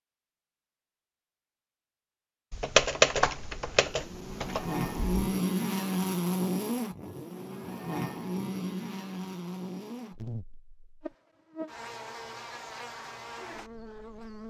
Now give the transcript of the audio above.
(no speech)